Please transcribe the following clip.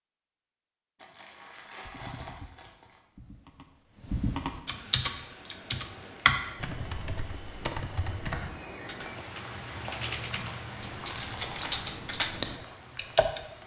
(no speech)